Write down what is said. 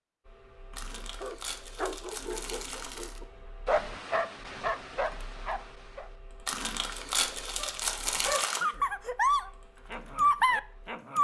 (no speech)